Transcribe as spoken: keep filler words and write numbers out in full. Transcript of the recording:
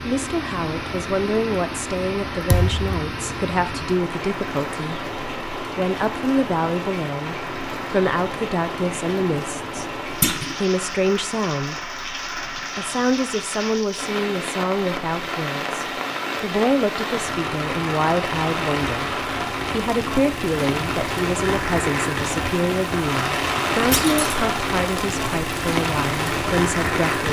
Mister Howitt was wondering what staying at the ranch nights could have to do with the difficulty, when up from the valley below, from out the darkness and the mists, came a strange sound, a sound as if someone were singing a song without words. The boy looked at the speaker in wide-eyed wonder. He had a queer feeling that he was in the presence of a superior being. Mountaineer puffed hard at his pipe for a while, then said gruffly,